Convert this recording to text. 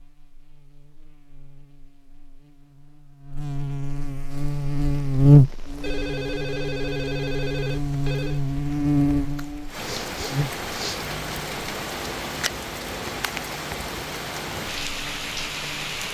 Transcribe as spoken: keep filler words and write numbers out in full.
(no speech)